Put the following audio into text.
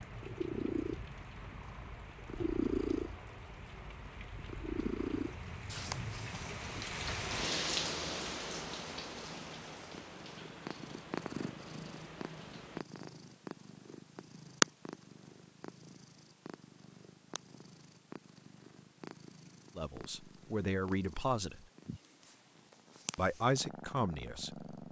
levels where they are redeposited. By Isaac Comenius,